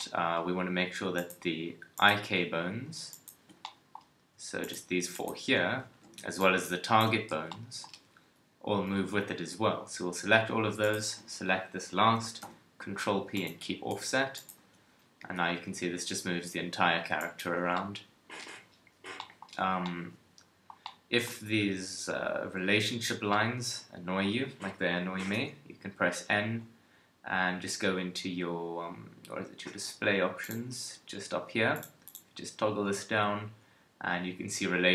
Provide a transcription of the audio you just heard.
we want to make sure that the IK bones, so just these 4 here, as well as the target bones, all move with it as well. So we'll select all of those, select this last, Control P and keep offset, and now you can see this just moves the entire character around. If these relationship lines annoy you, like they annoy me, you can press N and just go into your your display options just up here. Just toggle this down and you can see relationship